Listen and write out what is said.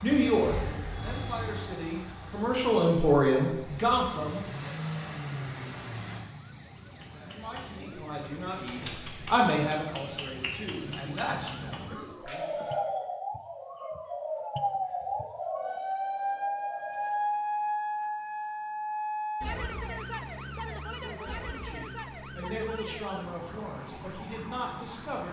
New York, Empire City, Commercial Emporium, Gotham, my team, when I do not eat, I may have an ulcerated tooth, and that's never. A naval astronomer of Florence, but he did not discover